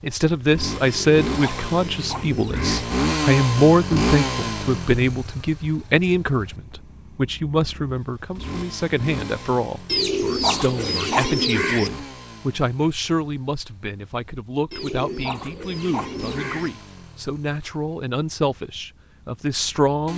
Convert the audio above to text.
Instead of this, I said, with conscious feebleness, I am more than thankful to have been able to give you any encouragement, which you must remember comes from me second-hand after all, or stone or effigy of wood, which I most surely must have been if I could have looked without being deeply moved on the grief, so natural and unselfish, of this strong